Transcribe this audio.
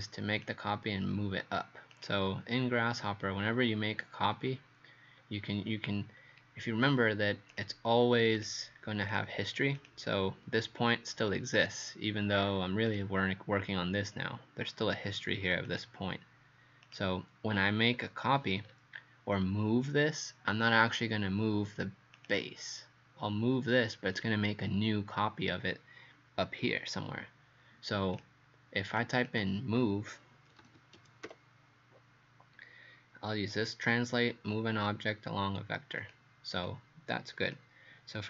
is to make the copy and move it up. So in Grasshopper, whenever you make a copy, you can if you remember that it's always going to have history, so this point still exists even though I'm really working on this now. There's still a history here of this point. So when I make a copy or move this, I'm not actually going to move the base. I'll move this, but it's going to make a new copy of it up here somewhere. So if I type in move, I'll use this translate, move an object along a vector. So that's good. So